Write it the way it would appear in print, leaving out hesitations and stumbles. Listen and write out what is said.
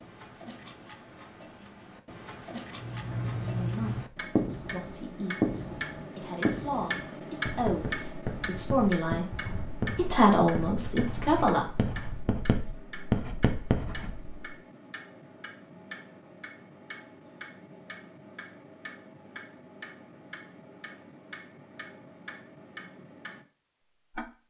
So Mark, what he eats. It had its laws, its oaths, its formulae. It had almost its Kabbalah.